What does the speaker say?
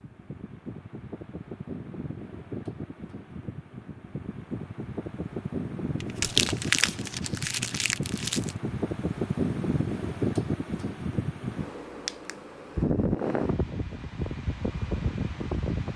(no speech)